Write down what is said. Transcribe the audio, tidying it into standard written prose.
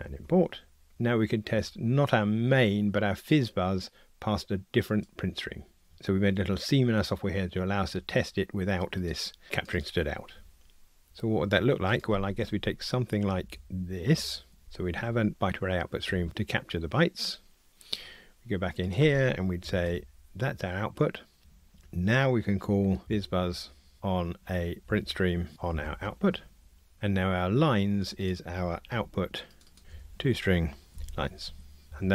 and import. Now we could test not our main but our FizzBuzz past a different print stream. So we made a little seam in our software here to allow us to test it without this capturing stood out. So what would that look like? Well, I guess we'd take something like this. So we'd have a byte array output stream to capture the bytes. We go back in here and we'd say that's our output. Now we can call FizzBuzz on a print stream on our output. And now our lines is our output toString lines.